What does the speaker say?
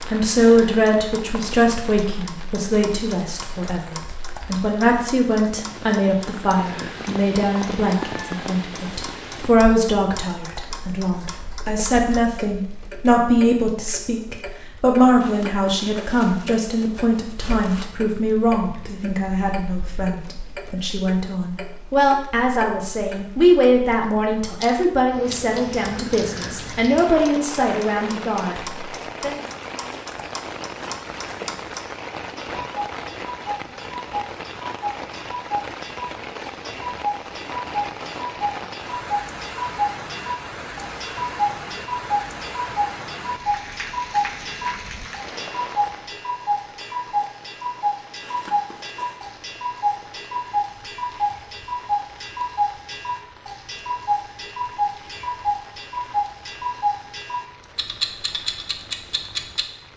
And so a dread which was just waking was laid to rest for ever, and when Ratsey went I made up the fire and lay down in the blankets in front of it, for I was dog-tired and longed. I said nothing, not being able to speak, but marvelling how she had come just in the point of time to prove me wrong to think I had no friend. And she went on. Well, as I was saying, we waited that morning till everybody was settled down to business, and nobody in sight around the yard.